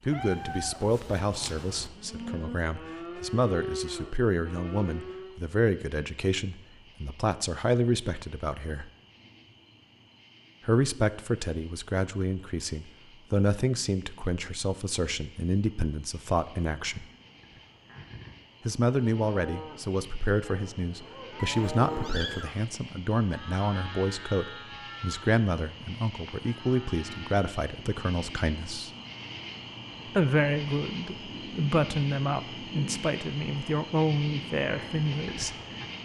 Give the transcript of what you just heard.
"Too good to be spoilt by house service," said Colonel Graham. "His mother is a superior young woman with a very good education, and the Platts are highly respected about here." Her respect for Teddy was gradually increasing, though nothing seemed to quench her self-assertion and independence of thought and action. His mother knew already, so was prepared for his news, but she was not prepared for the handsome adornment now on her boy's coat. His grandmother and uncle were equally pleased and gratified at the colonel's kindness. "Very good. Button them up, in spite of me, with your own fair fingers.